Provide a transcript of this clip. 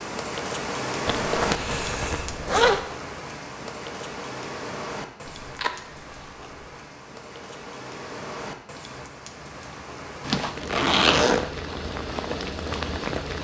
(no speech)